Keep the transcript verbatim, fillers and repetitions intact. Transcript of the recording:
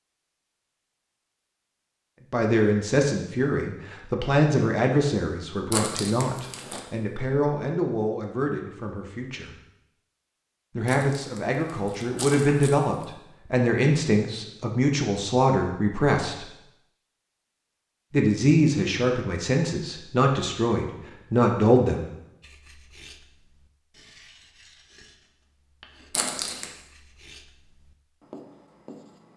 By their incessant fury, the plans of her adversaries were brought to naught, and a peril and a woe averted from her future. Their habits of agriculture would have been developed, and their instincts of mutual slaughter repressed. The disease has sharpened my senses, not destroyed, not dulled them.